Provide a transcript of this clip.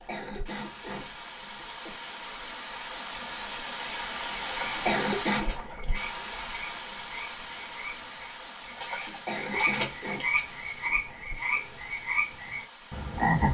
(no speech)